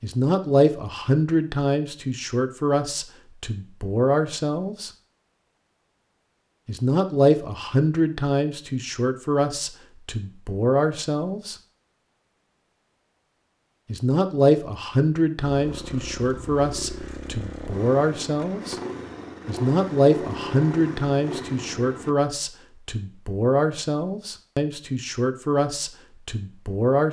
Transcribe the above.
Is not life 100 times too short for us to bore ourselves? Is not life 100 times too short for us to bore ourselves? Is not life 100 times too short for us to bore ourselves? Is not life 100 times too short for us to bore ourselves? Times too short for us to bore ourselves?